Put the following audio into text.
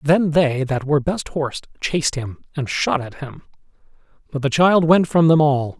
Then they that were best horsed chased him, and shot at him. But the child went from them all,